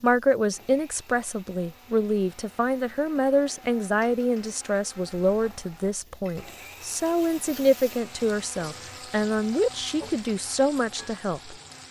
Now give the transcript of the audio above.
Margaret was inexpressibly relieved to find that her mother's anxiety and distress was lowered to this point, so insignificant to herself, and on which she could do so much to help.